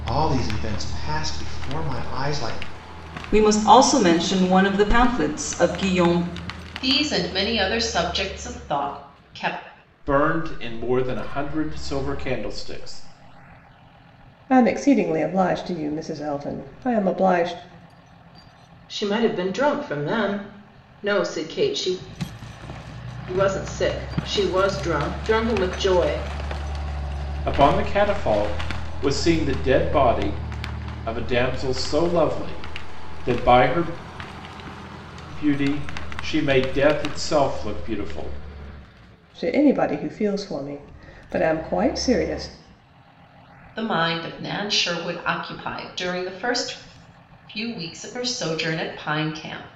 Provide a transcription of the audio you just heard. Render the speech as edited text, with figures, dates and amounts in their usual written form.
All these events passed before my eyes like... We must also mention one of the pamphlets of Guillaume. These and many other subjects of thought kept burned in more than 100 silver candlesticks. I am exceedingly obliged to you, Mrs. Elton. I am obliged. She might have been drunk from them. No, said Kate, she wasn't sick. She was drunken with joy. Upon the catafalque was seen the dead body of a damsel so lovely that by her beauty she made death itself look beautiful. To anybody who feels for me, but I am quite serious. The mind of Nan Sherwood occupied during the first few weeks of her sojourn at Pine Camp